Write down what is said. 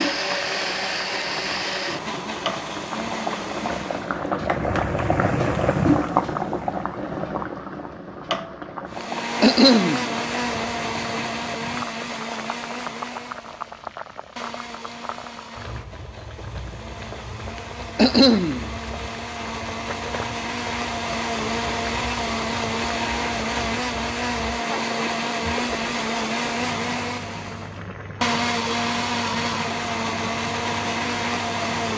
(no speech)